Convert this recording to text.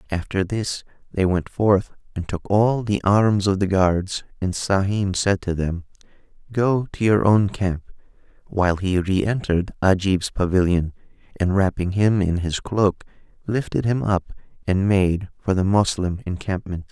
After this, they went forth and took all the arms of the guards, and Sahim said to them, "Go to your own camp," while he re-entered Ajib's pavilion, and wrapping him in his cloak, lifted him up and made for the Moslem encampment.